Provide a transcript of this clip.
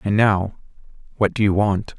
And now, what do you want?